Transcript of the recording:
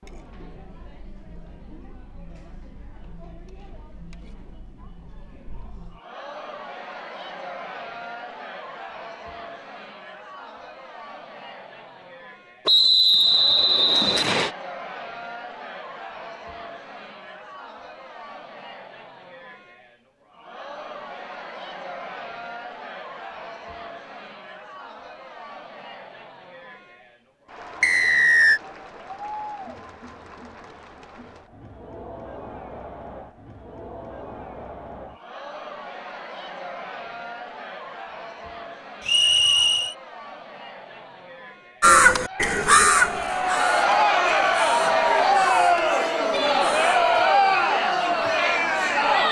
(no speech)